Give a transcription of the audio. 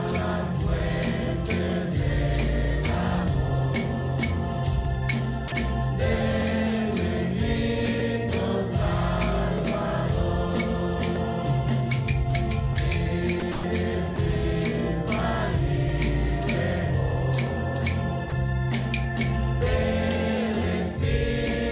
(no speech)